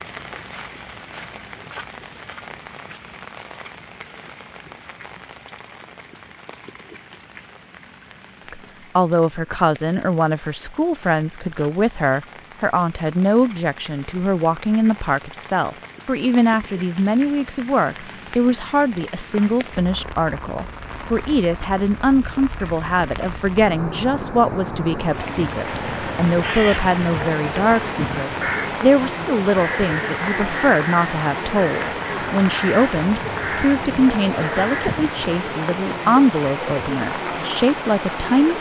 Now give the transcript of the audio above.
Although if her cousin or one of her school friends could go with her, her aunt had no objection to her walking in the park itself, for even after these many weeks of work, there was hardly a single finished article, for Edith had an uncomfortable habit of forgetting just what was to be kept secret, and though Philip had no very dark secrets, there were still little things that he preferred not to have told. When she opened, proved to contain a delicately chased little envelope opener, shaped like a tiny